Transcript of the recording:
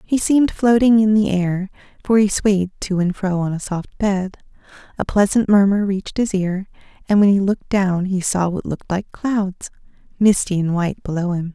He seemed floating in the air, for he swayed to and fro on a soft bed. A pleasant murmur reached his ear, and when he looked down he saw what looked like clouds, misty and white below him.